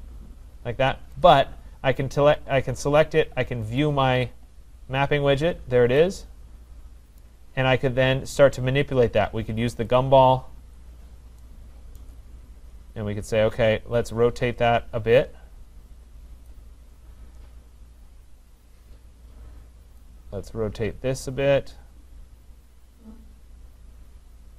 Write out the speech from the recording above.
like that. But I can select it, I can view my mapping widget, there it is, and I could then start to manipulate that. We could use the gumball, and we could say, okay, let's rotate that a bit. Let's rotate this a bit.